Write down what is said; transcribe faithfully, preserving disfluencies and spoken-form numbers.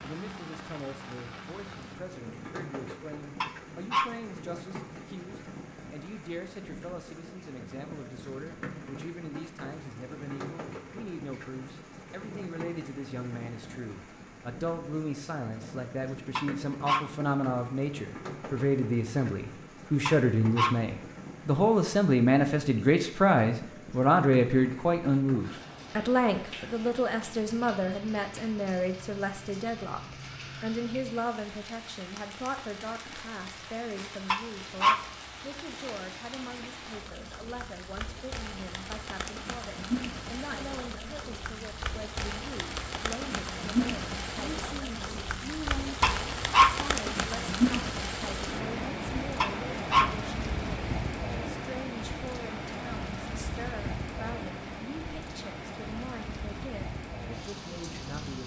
In the midst of this tumult, the voice of the president heard you exclaim, "Are you playing with justice, accused? And do you dare set your fellow citizens an example of disorder, which even in these times has never been equaled? We need no proofs. Everything related to this young man is true." A dull, gloomy silence, like that which precedes some awful phenomena of nature, pervaded the assembly, who shuddered in dismay. The whole assembly manifested great surprise, but Andre appeared quite unmoved. At length the little Esther's mother had met and married Sir Leicester Dedlock, and in his love and protection had thought her dark past buried from view forever. Mister George had among his papers a letter once written him by Captain Hawdon, and not knowing the purpose for which it was to be used, loaned it to the baron, as it seemed to seek new arrangements, signed lest Captain Heldon may once more learn the nation together. Strange foreign towns, astir and crowded, new pictures to the mind may give. That this maid should not be with